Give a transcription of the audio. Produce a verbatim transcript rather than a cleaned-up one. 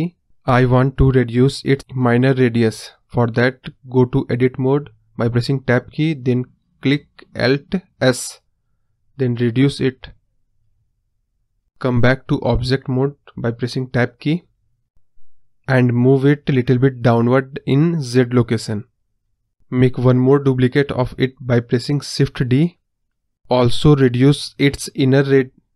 I want to reduce its minor radius. For that, go to edit mode by pressing tab key, then click Alt S, then reduce it. Come back to object mode by pressing tab key and move it a little bit downward in Z location. Make one more duplicate of it by pressing Shift D. Also reduce its inner rad